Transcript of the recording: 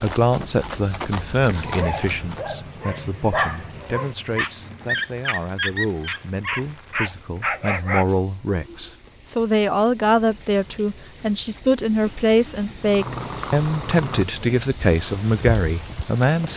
A glance at the confirmed inefficients at the bottom demonstrates that they are, as a rule, mental, physical, and moral wrecks. So they all gathered thereto, and she stood in her place and spake. I am tempted to give the case of McGarry, a man